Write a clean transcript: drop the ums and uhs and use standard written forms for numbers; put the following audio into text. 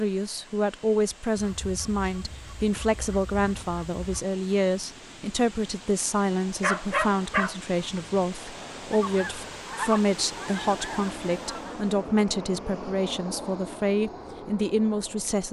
Marius, who had always present to his mind the inflexible grandfather of his early years, interpreted this silence as a profound concentration of wrath, obviated from it a hot conflict, and augmented his preparations for the fray in the inmost recesses